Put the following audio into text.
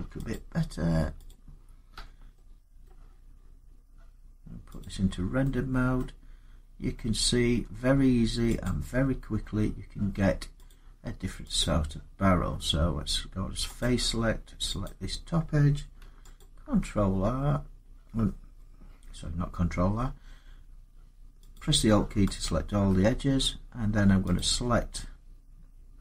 look a bit better. Put this into rendered mode. You can see very easy and very quickly you can get a different sort of barrel. So let's go to face select, select this top edge, Control R, sorry, not Control R, press the Alt key to select all the edges, and then I'm going to select